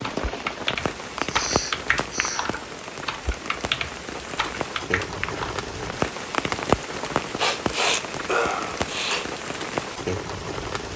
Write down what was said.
Okay.